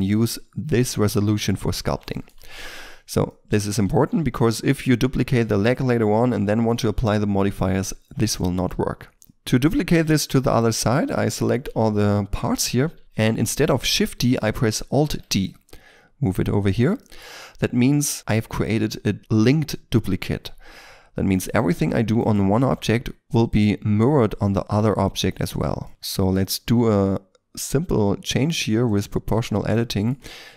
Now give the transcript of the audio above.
use this resolution for sculpting. So this is important because if you duplicate the leg later on and then want to apply the modifiers, this will not work. To duplicate this to the other side, I select all the parts here, and instead of Shift D, I press Alt D. Move it over here. That means I have created a linked duplicate. That means everything I do on one object will be mirrored on the other object as well. So let's do a simple change here with proportional editing.